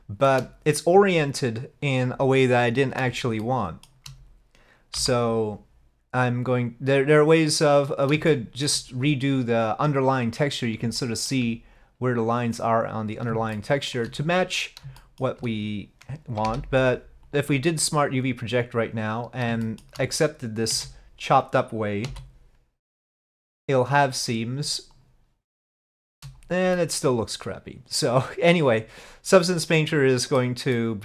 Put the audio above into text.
but it's oriented in a way that I didn't actually want. So I'm going, there are ways of, we could just redo the underlying texture. You can sort of see where the lines are on the underlying texture to match what we want. But if we did Smart UV Project right now and accepted this chopped up way, it'll have seams, and it still looks crappy. So anyway, Substance Painter is going to